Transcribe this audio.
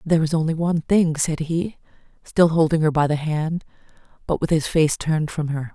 "There is only one thing," said he, still holding her by the hand, but with his face turned from her.